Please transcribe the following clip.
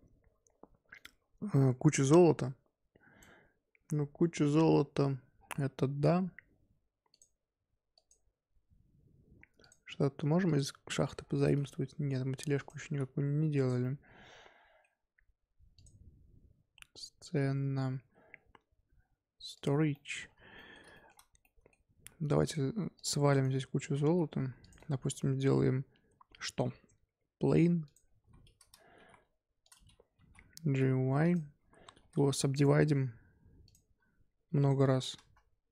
Куча золота. Ну, куча золота. Это да. Что-то можем из шахты позаимствовать? Нет, мы тележку еще никакую не делали. Сцена. Storage. Давайте свалим здесь кучу золота. Допустим, сделаем что? Plain. GUI. Его сабдивайдим много раз.